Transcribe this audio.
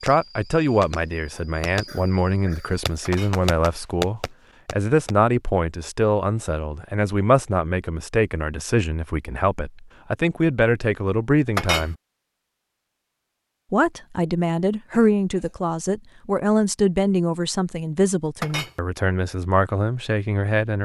"Trot, I tell you what, my dear," said my aunt one morning in the Christmas season when I left school, "as this knotty point is still unsettled, and as we must not make a mistake in our decision if we can help it, I think we had better take a little breathing time." "What?" I demanded, hurrying to the closet, where Ellen stood bending over something invisible to me. "Returned Mrs. Markleham, shaking her head and